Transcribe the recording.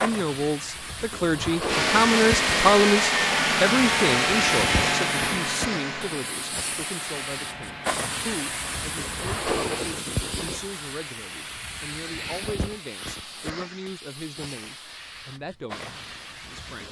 the nobles, the clergy, the commoners, parliaments, everything, in short, except a few seeming privileges, were controlled by the king, who, as his own ensues were regulated, and nearly always in advance, the revenues of his domain, and that domain is France.